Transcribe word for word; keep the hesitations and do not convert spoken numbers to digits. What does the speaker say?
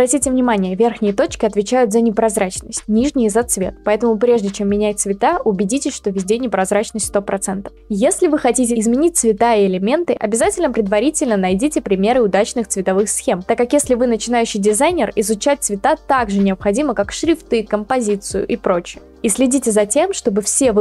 Обратите внимание, верхние точки отвечают за непрозрачность, нижние за цвет, поэтому прежде чем менять цвета, убедитесь, что везде непрозрачность сто процентов. Если вы хотите изменить цвета и элементы, обязательно предварительно найдите примеры удачных цветовых схем, так как если вы начинающий дизайнер, изучать цвета также необходимо, как шрифты, композицию и прочее. И следите за тем, чтобы все